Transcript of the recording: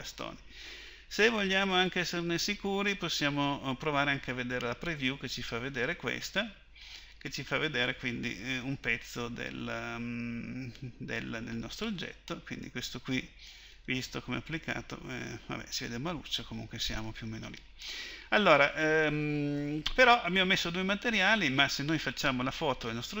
tastoni. Se vogliamo anche esserne sicuri, possiamo provare anche a vedere la preview che ci fa vedere questa, che ci fa vedere quindi un pezzo del nostro oggetto. Quindi questo qui, visto come applicato, vabbè, si vede maluccio, comunque siamo più o meno lì. Allora, però abbiamo messo due materiali, ma se noi facciamo la foto del nostro